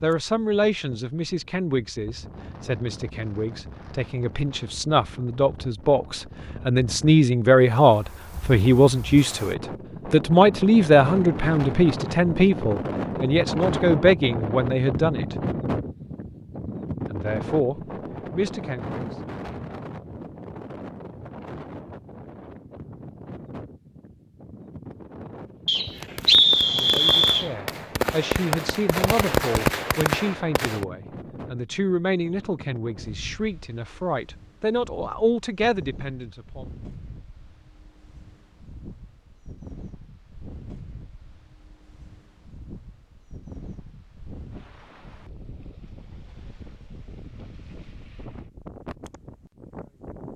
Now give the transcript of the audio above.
"There are some relations of Mrs. Kenwigs's," said Mr. Kenwigs, taking a pinch of snuff from the doctor's box, and then sneezing very hard, for he wasn't used to it, "that might leave their £100 apiece to 10 people, and yet not go begging when they had done it." And therefore, Mr. Kenwigs chair, as she had seen her mother fall when she fainted away, and the 2 remaining little Kenwigses shrieked in affright. "They're not altogether dependent upon..."